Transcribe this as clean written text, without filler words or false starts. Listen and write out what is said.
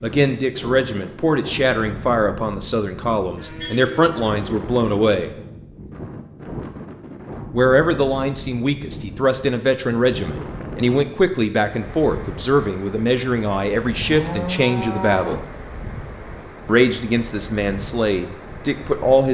Again Dick's regiment poured its shattering fire upon the Southern columns, and their front lines were blown away. Wherever the line seemed weakest, he thrust in a veteran regiment, and he went quickly back and forth, observing with a measuring eye every shift and change of the battle. Raged against this man Slade, Dick put all his